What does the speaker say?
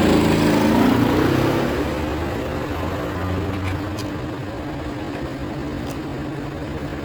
(no speech)